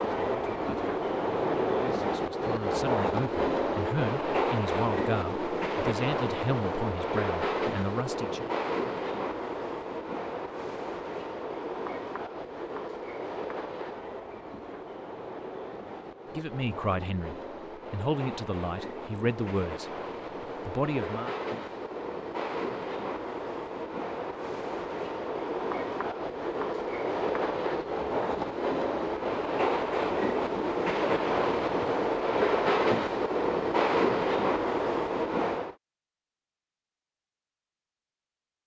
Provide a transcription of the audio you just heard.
Odysseus was thrown suddenly open, and Herne, in his wild garb, with his antlered helm upon his brow, and the rusty "Give it me," cried Henry, and holding it to the light, he read the words: "The body of